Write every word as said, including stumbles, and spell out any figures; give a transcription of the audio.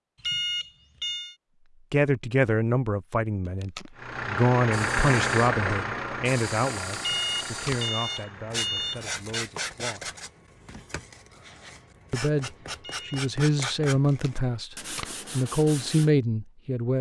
gathered together a number of fighting men and gone and punished Robin Hood and his outlaws for carrying off that valuable set of loads of cloth. The bed, she was his ere a month had passed, and the cold sea maiden he had wed.